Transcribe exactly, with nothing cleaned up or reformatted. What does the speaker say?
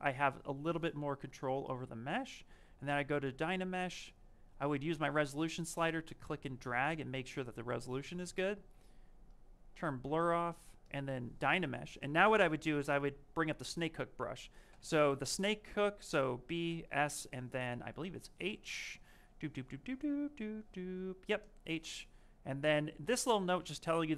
I have a little bit more control over the mesh. And then I go to Dynamesh. I would use my resolution slider to click and drag and make sure that the resolution is good. Turn blur off, and then Dynamesh. And now what I would do is I would bring up the snake hook brush. So the snake hook, so B, S, and then I believe it's H. Doop, doop, doop, doop, doop, doop, doop. Yep, H. And then this little note just telling you